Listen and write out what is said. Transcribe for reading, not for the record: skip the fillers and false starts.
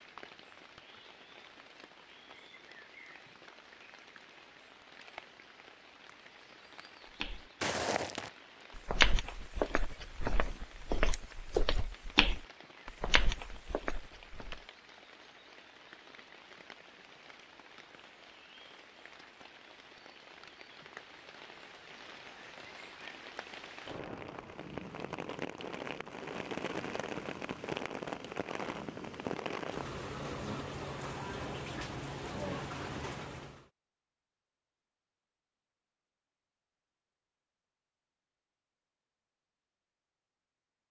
(no speech)